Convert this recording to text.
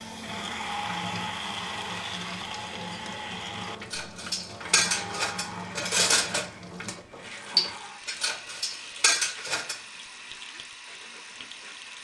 (no speech)